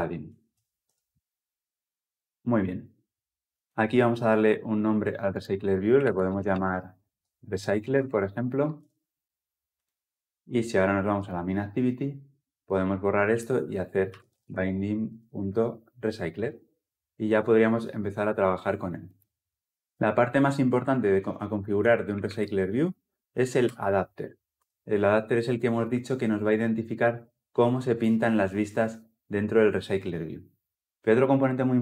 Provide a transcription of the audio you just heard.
Admin. Muy bien. Aquí vamos a darle un nombre al Recycler View, le podemos llamar Recycler, por ejemplo. Y si ahora nos vamos a la Main Activity, podemos borrar esto y hacer binding.recycler. Y ya podríamos empezar a trabajar con él. La parte más importante a configurar de un Recycler View es el adapter. El adapter es el que hemos dicho que nos va a identificar cómo se pintan las vistas dentro del Recycler View. Pero otro componente muy